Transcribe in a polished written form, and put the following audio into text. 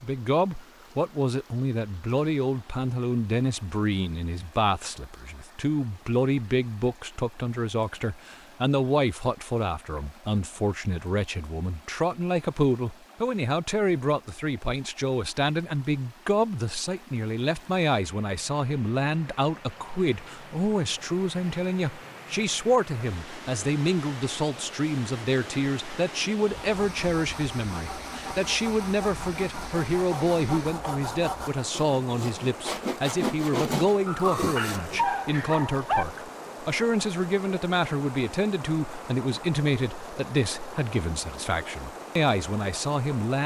Big gob, what was it only that bloody old pantaloon Dennis Breen in his bath slippers, with 2 bloody big books tucked under his oxter, and the wife hot foot after him, unfortunate wretched woman, trotting like a poodle. Oh, anyhow, Terry brought the 3 pints Joe was standing, and big gob, the sight nearly left my eyes when I saw him land out a quid. Oh, as true as I'm telling you. She swore to him, as they mingled the salt streams of their tears, that she would ever cherish his memory, that she would never forget her hero boy who went to his death with a song on his lips, as if he were but going to a hurling match in Clonturk Park. Assurances were given that the matter would be attended to, and it was intimated that this had given satisfaction. My eyes when I saw him land